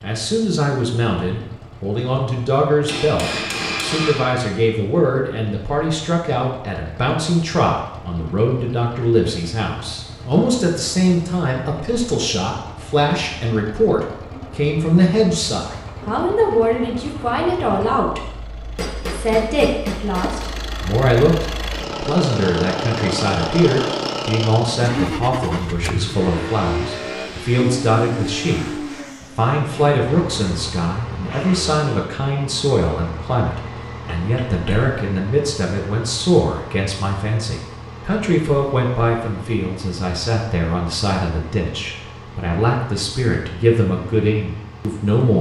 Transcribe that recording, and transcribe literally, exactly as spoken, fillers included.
As soon as I was mounted, holding on to Dogger's belt, supervisor gave the word and the party struck out at a bouncing trot on the road to Doctor Livesey's house. Almost at the same time, a pistol shot, flash, and report came from the hedge side. How in the world did you find it all out? Said Dick at last. The more I looked, the pleasanter that countryside appeared, being all set with hawthorn bushes full of flowers, fields dotted with sheep, a fine flight of rooks in the sky, and every sign of a kind soil and climate. And yet the barrack in the midst of it went sore against my fancy. Country folk went by from the fields as I sat there on the side of the ditch, but I lacked the spirit to give them a good aim. No more.